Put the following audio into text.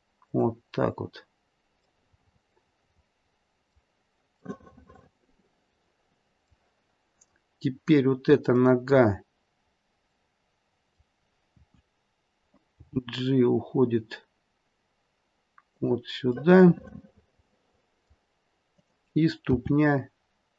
Вот так вот. Теперь вот эта нога G уходит вот сюда. И ступня